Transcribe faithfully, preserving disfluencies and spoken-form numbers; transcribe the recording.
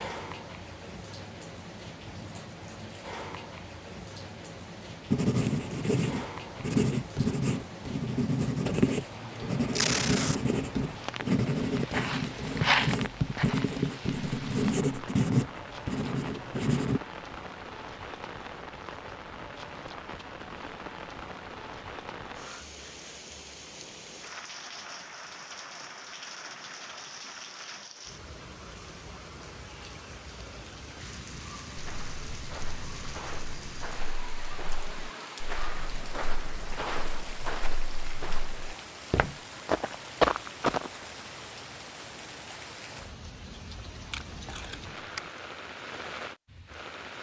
(no speech)